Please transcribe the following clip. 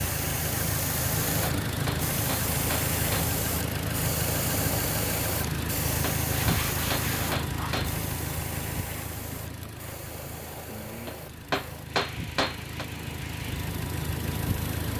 (no speech)